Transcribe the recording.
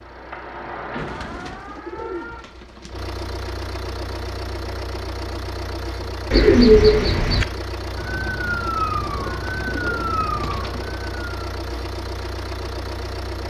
(no speech)